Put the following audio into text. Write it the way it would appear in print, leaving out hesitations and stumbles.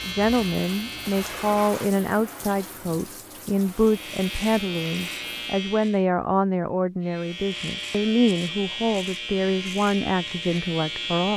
Gentlemen may call in an outside coat, in boots and pantaloons, as when they are on their ordinary business. They mean who hold that there is one active intellect for all.